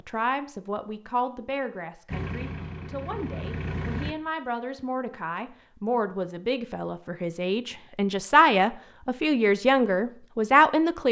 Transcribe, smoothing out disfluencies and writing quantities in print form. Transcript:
tribes of what we called the Beargrass country, till one day, when he and my brothers Mordecai, Mord was a big fella for his age, and Josiah, a few years younger, was out in the clear